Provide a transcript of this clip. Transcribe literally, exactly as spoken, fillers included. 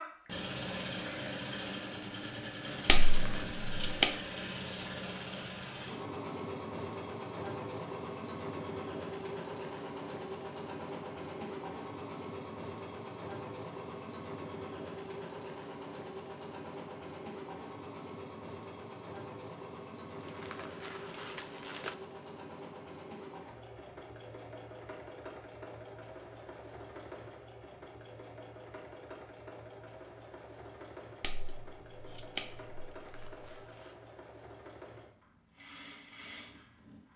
(no speech)